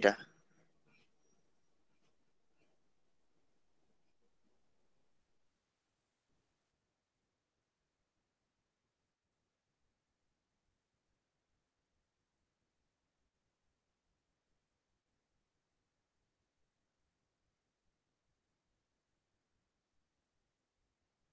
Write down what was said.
Udah.